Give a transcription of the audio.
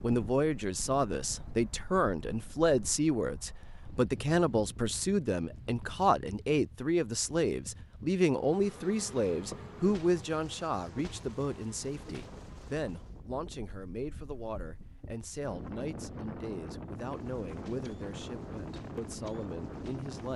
When the voyagers saw this, they turned and fled seawards, but the cannibals pursued them and caught and ate 3 of the slaves, leaving only 3 slaves who, with Janshah, reached the boat in safety. Then, launching her, made for the water and sailed nights and days without knowing whither their ship went. But Solomon, in his life,